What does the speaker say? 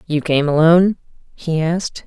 "You came alone?" he asked.